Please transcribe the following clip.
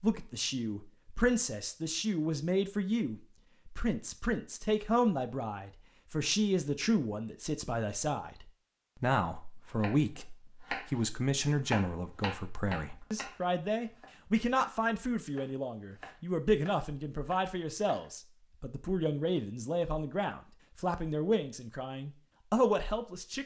Look at the shoe. Princess, the shoe was made for you. Prince, prince, take home thy bride, for she is the true one that sits by thy side. Now, for a week, he was Commissioner General of Gopher Prairie. Cried they, we cannot find food for you any longer. You are big enough and can provide for yourselves. But the poor young ravens lay upon the ground, flapping their wings and crying, oh, what helpless chickens!